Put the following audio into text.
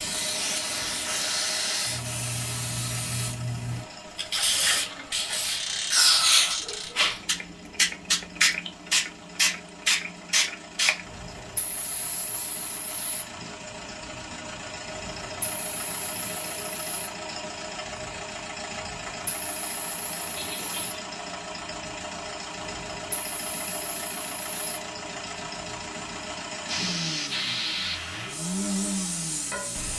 (no speech)